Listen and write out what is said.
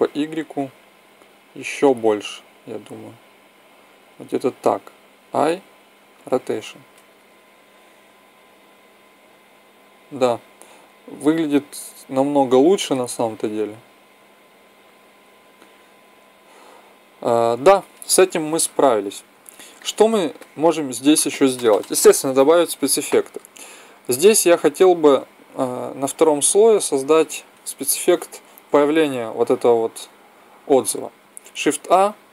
по Y еще больше, я думаю. Вот где-то так. I rotation. Да, выглядит намного лучше на самом-то деле. Да, с этим мы справились. Что мы можем здесь еще сделать? Естественно, добавить спецэффекты. Здесь я хотел бы на втором слое создать спецэффект появления вот этого вот отзыва. Shift-A